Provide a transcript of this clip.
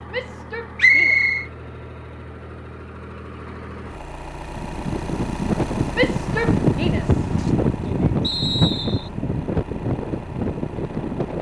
Mr. Peanut. Mr. Penis.